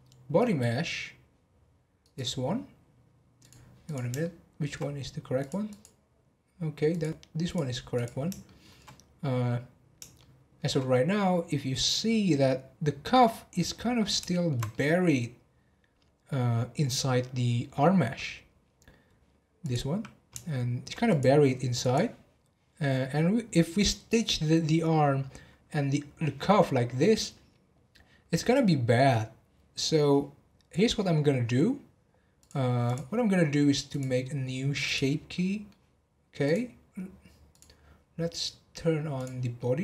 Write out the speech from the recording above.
body mesh, this one. Hang on a minute, which one is the correct one? Okay, this one is the correct one. As of right now, if you see that the cuff is kind of still buried inside the arm mesh, this one, and it's kind of buried inside. And if we stitch the arm and the cuff like this, it's gonna be bad. So here's what I'm gonna do. What I'm gonna do is to make a new shape key. Okay, let's turn on the body.